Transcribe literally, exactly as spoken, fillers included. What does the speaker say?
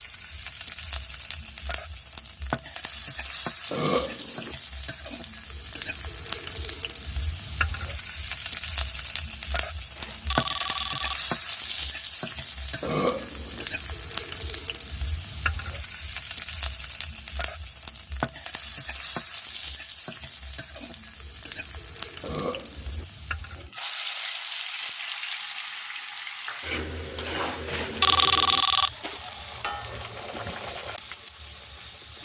(no speech)